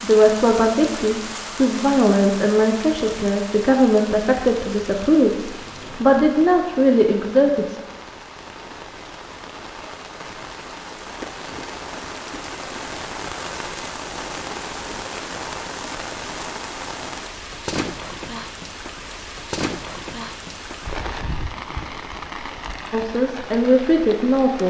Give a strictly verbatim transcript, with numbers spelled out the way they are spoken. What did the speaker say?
The West four one fifty, whose violence and licentiousness the government affected to disapprove, but did not really exert its and retreated northward.